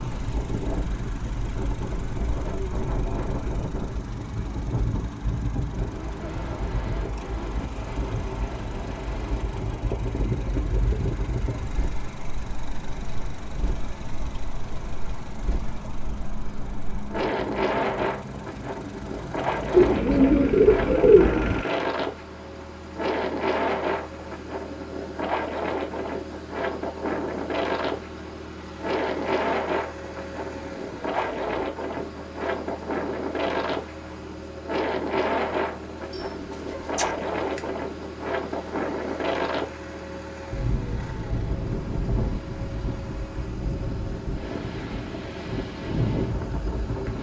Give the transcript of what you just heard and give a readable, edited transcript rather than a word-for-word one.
(no speech)